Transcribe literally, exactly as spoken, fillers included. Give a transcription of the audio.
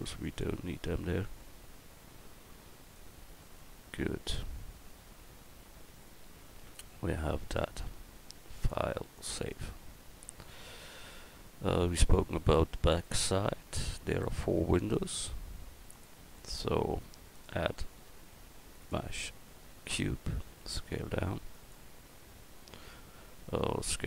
because we don't need them there. Good. We have that. File save. Uh, we've spoken about the back side. There are four windows. So add mesh cube, scale down. Oh, scale